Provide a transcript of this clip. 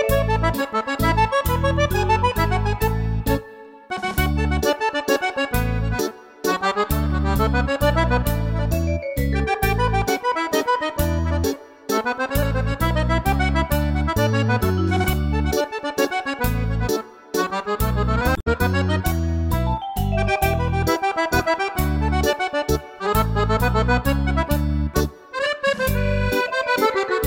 (no speech)